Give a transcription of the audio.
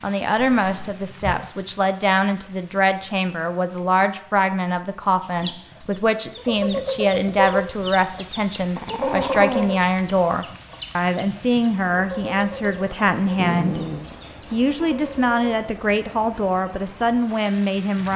On the uttermost of the steps which led down into the dread chamber was a large fragment of the coffin, with which it seemed that she had endeavoured to arrest attention by striking the iron door. And seeing her, he answered with hat in hand. He usually dismounted at the great hall door, but a sudden whim made him